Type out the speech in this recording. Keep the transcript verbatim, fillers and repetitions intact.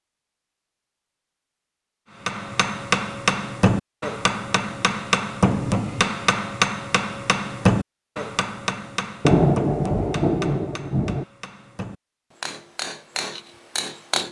(no speech)